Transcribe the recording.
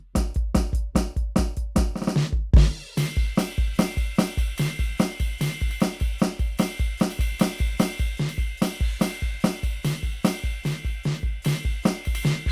(no speech)